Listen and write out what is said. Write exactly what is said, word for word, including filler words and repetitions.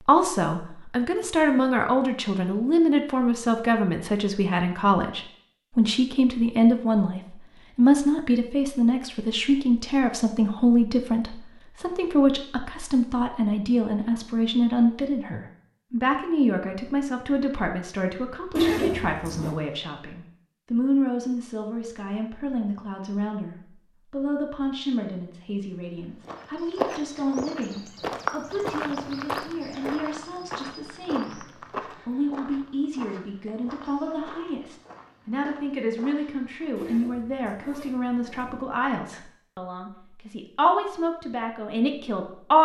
Also, I'm going to start among our older children a limited form of self-government such as we had in college. When she came to the end of one life, it must not be to face the next with a shrinking terror of something wholly different, something for which accustomed thought and ideal and aspiration had unfitted her. Back in New York, I took myself to a department store to accomplish a few trifles in the way of shopping. The moon rose in the silvery sky, empearling the clouds around her. Below, the pond shimmered in its hazy radiance. How we have just gone living. A good deal as we live here, and we ourselves just the same. Only it will be easier to be good and to follow the highest. And now to think it has really come true, and you are there, coasting around those tropical isles. Along, because he always smoked tobacco, and it killed all